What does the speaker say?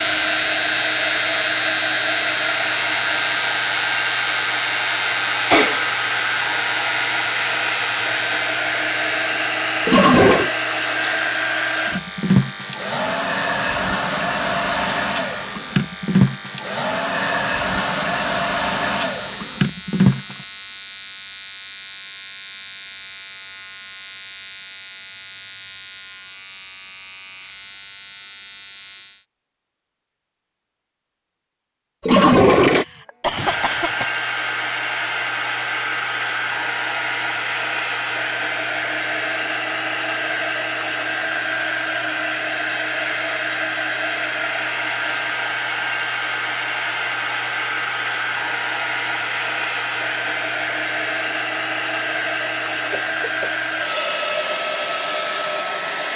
(no speech)